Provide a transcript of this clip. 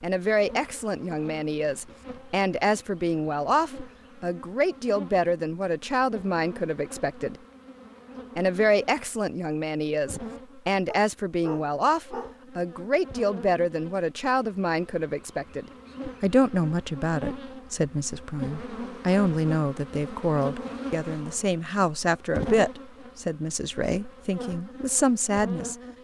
and a very excellent young man he is. And as for being well off, a great deal better than what a child of mine could have expected. And a very excellent young man he is. And as for being well off, a great deal better than what a child of mine could have expected. I don't know much about it, said Mrs. Prime. I only know that they've quarreled together in the same house after a bit, said Mrs. Ray, thinking, with some sadness,